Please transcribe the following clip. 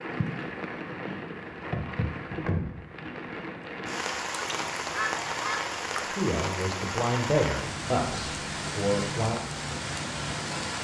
Who was the blind beggar? Us. Or what?